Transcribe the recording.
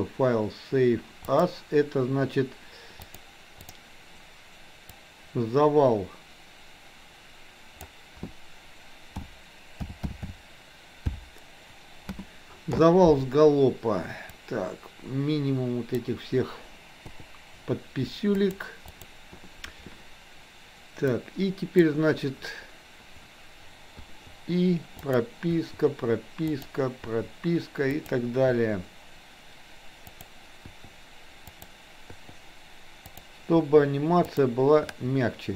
Файл save as, это значит завал. Завал с галопа. Так, минимум вот этих всех подписюлек. Так, и теперь, значит, и прописка и так далее. Чтобы анимация была мягче.